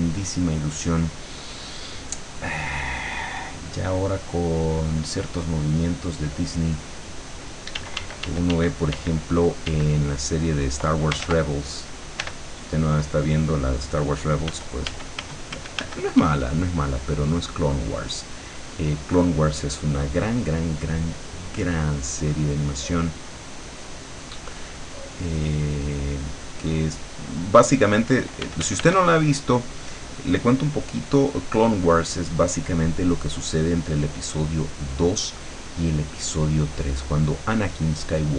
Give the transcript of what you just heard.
grandísima ilusión. Ya ahora con ciertos movimientos de Disney que uno ve, por ejemplo, en la serie de Star Wars Rebels. Usted no está viendo la de Star Wars Rebels, pues no es mala, pero no es Clone Wars. Clone Wars es una gran serie de animación que es básicamente, si usted no la ha visto, le cuento un poquito. Clone Wars es básicamente lo que sucede entre el episodio 2 y el episodio 3, cuando Anakin Skywalker